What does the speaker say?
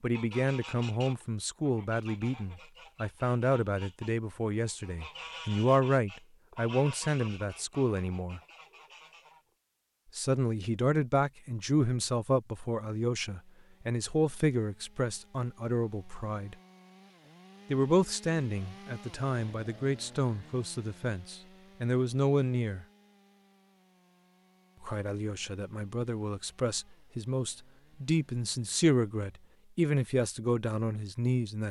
but he began to come home from school badly beaten. I found out about it the day before yesterday, and you are right. I won't send him to that school anymore." Suddenly he darted back and drew himself up before Alyosha, and his whole figure expressed unutterable pride. They were both standing at the time by the great stone close to the fence, and there was no one near. Cried Alyosha, "that my brother will express his most deep and sincere regret, even if he has to go down on his knees in that